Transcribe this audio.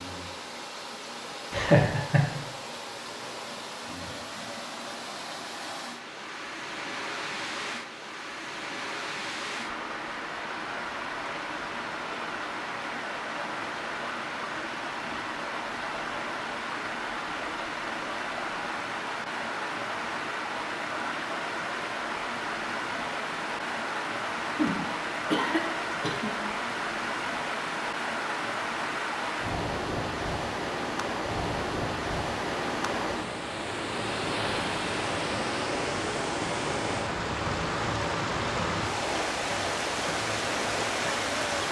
(no speech)